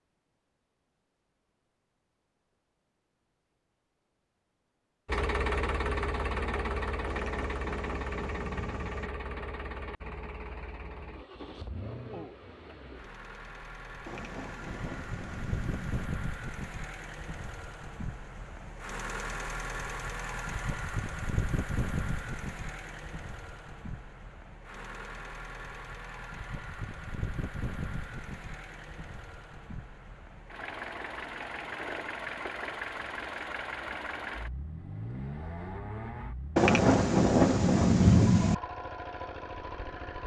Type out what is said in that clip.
(no speech)